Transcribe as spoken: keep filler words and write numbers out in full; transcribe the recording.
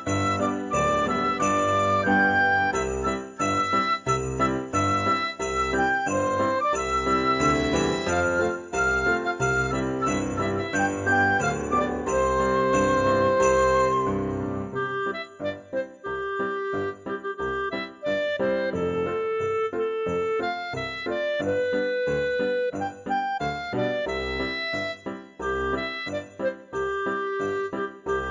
(no speech)